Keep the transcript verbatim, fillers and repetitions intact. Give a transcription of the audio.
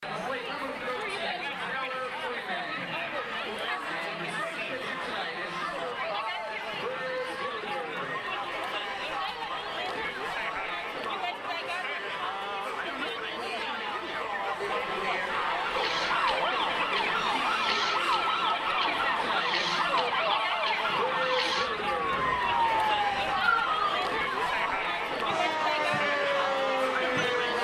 (no speech)